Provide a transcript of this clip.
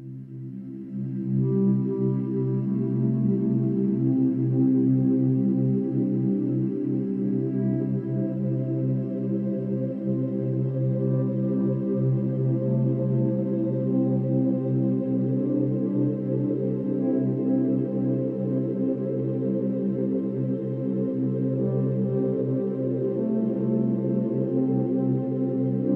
(no speech)